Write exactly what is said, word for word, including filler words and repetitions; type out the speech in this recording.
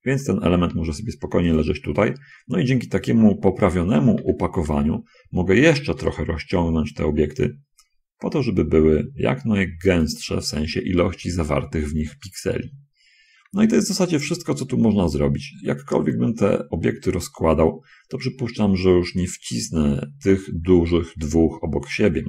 Więc ten element może sobie spokojnie leżeć tutaj. No i dzięki takiemu poprawionemu upakowaniu mogę jeszcze trochę rozciągnąć te obiekty, po to, żeby były jak najgęstsze w sensie ilości zawartych w nich pikseli. No i to jest w zasadzie wszystko, co tu można zrobić. Jakkolwiek bym te obiekty rozkładał, to przypuszczam, że już nie wcisnę tych dużych dwóch obok siebie.